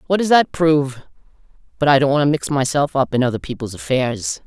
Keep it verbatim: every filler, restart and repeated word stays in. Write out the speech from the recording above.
What does that prove? But I don't want to mix myself up in other people's affairs.